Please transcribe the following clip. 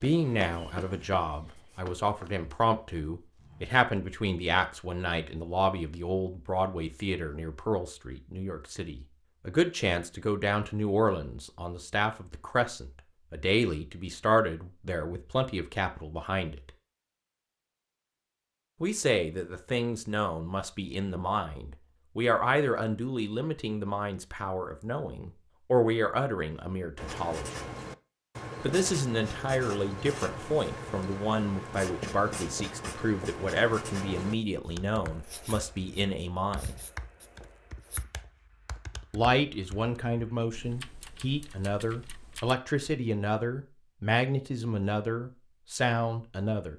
Being now out of a job, I was offered impromptu. It happened between the acts one night in the lobby of the old Broadway Theater near Pearl Street, New York City. A good chance to go down to New Orleans on the staff of the Crescent, a daily to be started there with plenty of capital behind it. We say that the things known must be in the mind. We are either unduly limiting the mind's power of knowing, or we are uttering a mere tautology. But this is an entirely different point from the one by which Berkeley seeks to prove that whatever can be immediately known must be in a mind. Light is one kind of motion, heat another, electricity another, magnetism another, sound another.